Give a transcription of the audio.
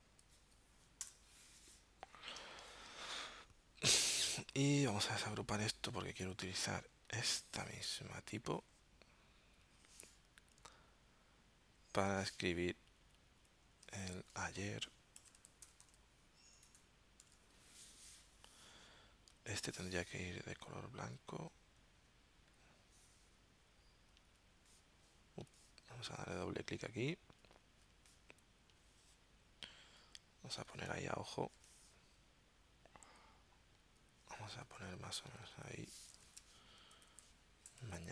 Y vamos a desagrupar esto porque quiero utilizar esta misma tipo para escribir el ayer. Este tendría que ir de color blanco. Vamos a darle doble clic aquí. Vamos a poner ahí a ojo. Vamos a poner más o menos ahí.